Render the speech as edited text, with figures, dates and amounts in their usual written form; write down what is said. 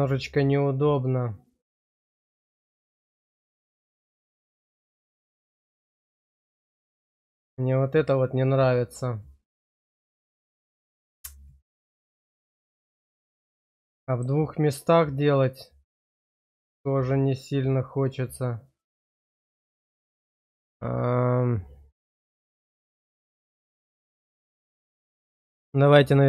Немножечко неудобно. Мне вот это вот не нравится. А в двух местах делать тоже не сильно хочется. Давайте, наверное,